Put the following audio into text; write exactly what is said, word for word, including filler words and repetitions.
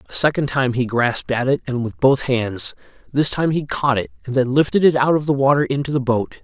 A second time he grasped at it, and with both hands. This time he caught it, and then lifted it out of the water into the boat.